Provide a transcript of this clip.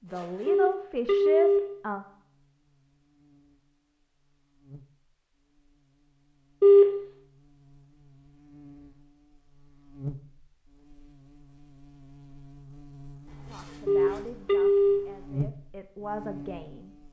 The little fishes talked about it just as if it was a game.